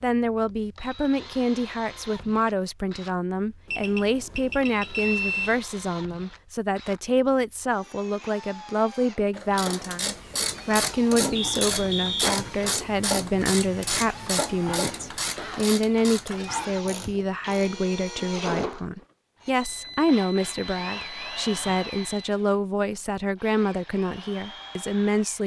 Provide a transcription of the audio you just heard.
Then there will be peppermint candy hearts with mottos printed on them, and lace paper napkins with verses on them, so that the table itself will look like a lovely big valentine. Rapkin would be sober enough after his head had been under the tap for a few minutes, and in any case there would be the hired waiter to rely upon. "Yes, I know, Mr. Bragg," she said in such a low voice that her grandmother could not hear. "It's immensely